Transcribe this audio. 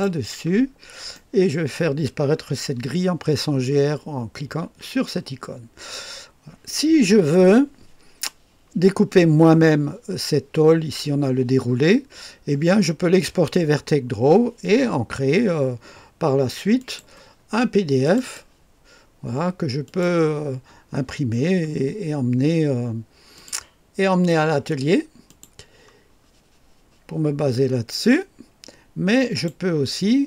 dessus et je vais faire disparaître cette grille en pressant GR en cliquant sur cette icône. Si je veux découper moi-même cette tôle, ici on a le déroulé, eh bien je peux l'exporter vers TechDraw et en créer par la suite un PDF, voilà, que je peux imprimer et emmener à l'atelier pour me baser là-dessus. Mais je peux aussi